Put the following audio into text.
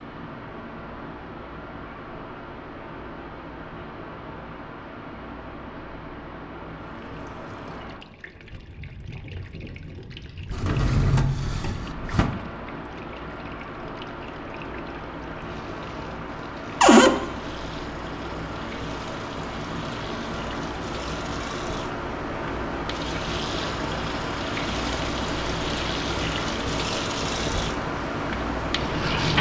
(no speech)